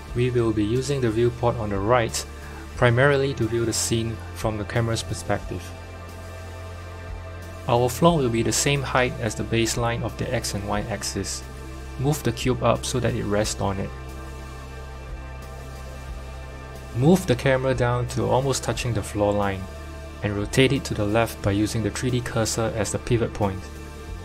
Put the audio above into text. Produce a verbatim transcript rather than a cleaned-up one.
We will be using the viewport on the right, primarily to view the scene from the camera's perspective. Our floor will be the same height as the baseline of the X and Y axis. Move the cube up so that it rests on it. Move the camera down to almost touching the floor line, and rotate it to the left by using the three D cursor as the pivot point.